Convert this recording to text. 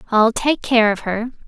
I'll take care of her.